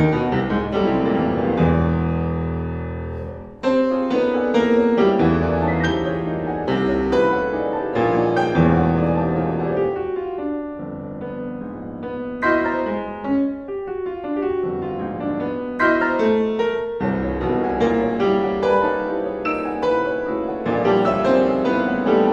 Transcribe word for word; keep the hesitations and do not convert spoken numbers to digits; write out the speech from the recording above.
(no speech)